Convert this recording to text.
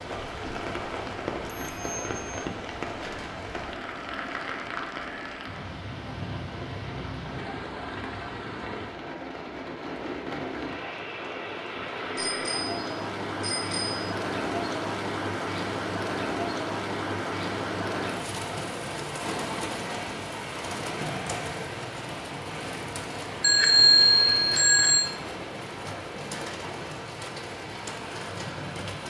(no speech)